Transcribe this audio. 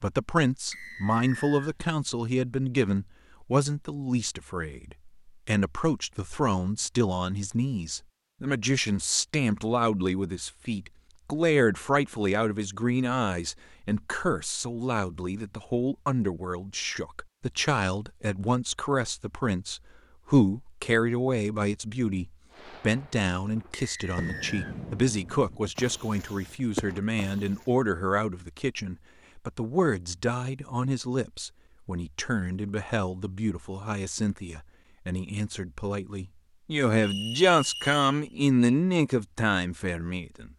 But the prince, mindful of the counsel he had been given, wasn't the least afraid, and approached the throne still on his knees. The magician stamped loudly with his feet, glared frightfully out of his green eyes, and cursed so loudly that the whole underworld shook. The child at once caressed the prince, who, carried away by its beauty, bent down and kissed it on the cheek. The busy cook was just going to refuse her demand and order her out of the kitchen, but the words died on his lips when he turned and beheld the beautiful Hyacinthia, and he answered politely, "You have just come in the nick of time, fair maiden.